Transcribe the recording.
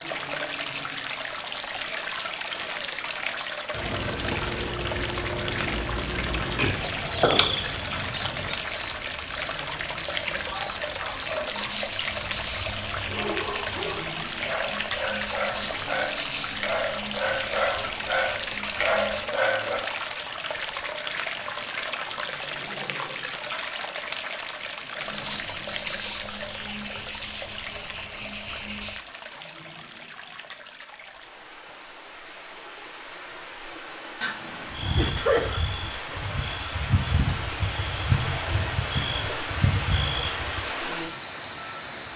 (no speech)